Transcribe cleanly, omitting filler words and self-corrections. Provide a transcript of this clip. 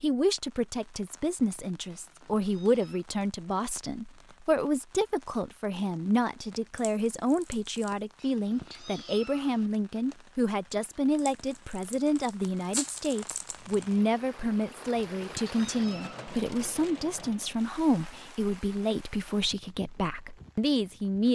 He wished to protect his business interests, or he would have returned to Boston, for it was difficult for him not to declare his own patriotic feeling that Abraham Lincoln, who had just been elected President of the United States, would never permit slavery to continue. But it was some distance from home. It would be late before she could get back. These he